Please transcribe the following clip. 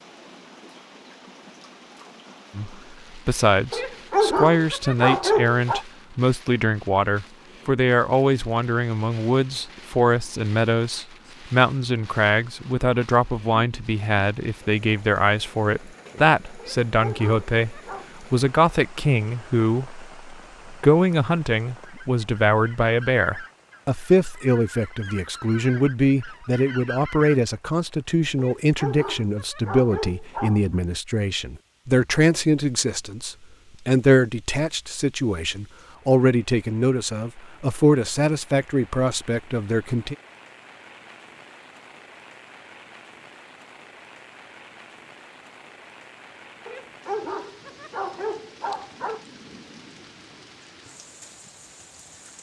Besides, squires to knights errant mostly drink water, for they are always wandering among woods, forests and meadows, mountains and crags, without a drop of wine to be had if they gave their eyes for it. That, said Don Quixote, was a Gothic king who, going a-hunting, was devoured by a bear. A fifth ill effect of the exclusion would be that it would operate as a constitutional interdiction of stability in the administration. Their transient existence and their detached situation, already taken notice of, afford a satisfactory prospect of their continued.